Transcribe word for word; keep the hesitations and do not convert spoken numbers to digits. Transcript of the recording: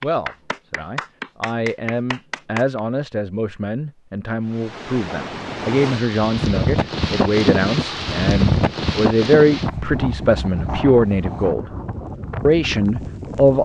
Well, said I, I am as honest as most men, and time will prove that. I gave Mister Johns the nugget. It weighed an ounce, and was a very pretty specimen of pure native gold. Ration of